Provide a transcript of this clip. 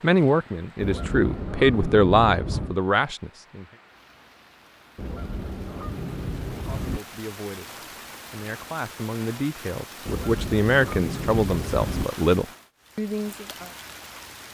Many workmen, it is true, paid with their lives for the rashness possible to be avoided, and they are classed among the details with which the Americans trouble themselves but little.